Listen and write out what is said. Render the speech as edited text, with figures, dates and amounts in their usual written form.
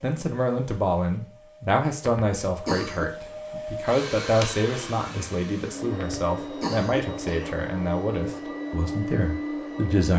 Then said Merlin to Balin, Thou hast done thyself great hurt, because that thou savedst not this lady that slew herself, that might have saved her an thou wouldest. Wasn't there the desire